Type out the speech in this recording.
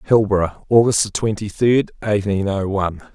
Hillborough, August the 23rd, 1801.